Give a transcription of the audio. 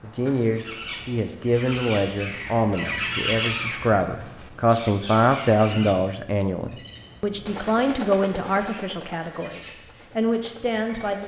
For 10 years, he has given the Ledger Almanac to every subscriber, costing $5,000 annually. Which decline to go into artificial categories, and which stand by the